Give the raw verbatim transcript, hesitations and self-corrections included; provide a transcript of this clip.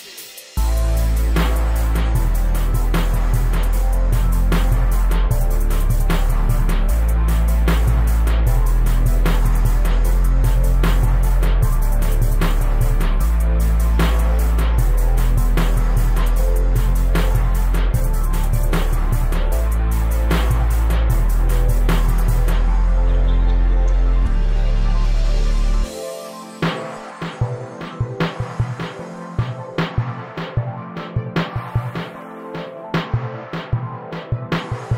(no speech)